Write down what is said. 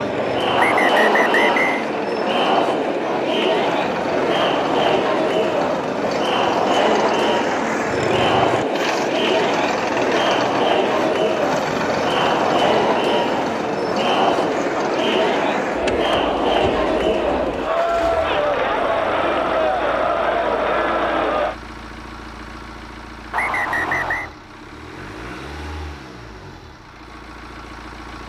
(no speech)